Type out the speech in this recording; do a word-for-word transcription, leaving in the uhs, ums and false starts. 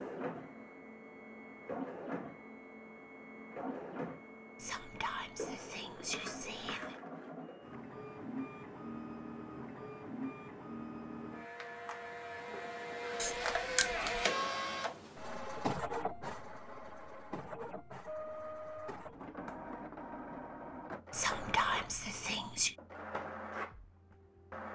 Sometimes the things you see Sometimes the things you